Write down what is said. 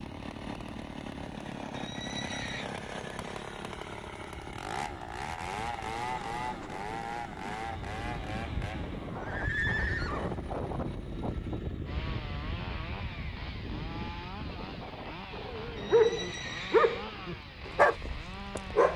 (no speech)